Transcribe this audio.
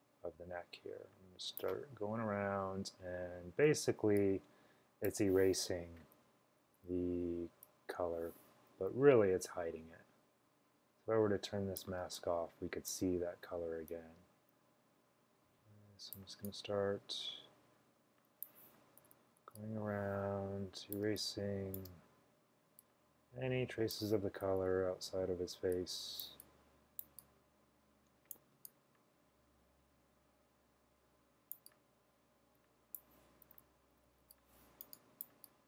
of the neck here. I'm going to start going around, and basically it's erasing the color, but really it's hiding it. If I were to turn this mask off, we could see that color again. So I'm just going to start going around, erasing any traces of the color outside of his face.